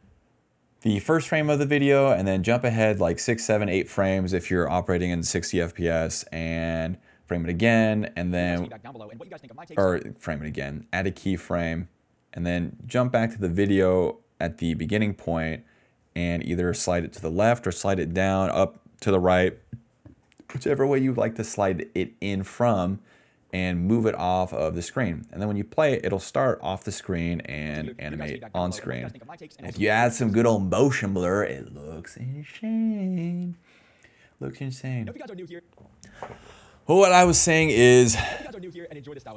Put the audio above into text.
the first frame of the video and then jump ahead like 6, 7, 8 frames if you're operating in 60 FPS and frame it again, and then, or frame it again, add a keyframe, and then jump back to the video at the beginning point and either slide it to the left or slide it down, up to the right, whichever way you'd like to slide it in from, and move it off of the screen. And then when you play it, it'll start off the screen and animate on screen. And if you add some good old motion blur, it looks insane. Looks insane. What I was saying is,